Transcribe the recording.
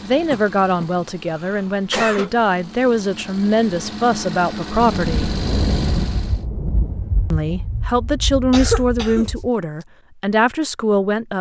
They never got on well together, and when Charlie died, there was a tremendous fuss about the property. Helped the children restore the room to order, and after school went up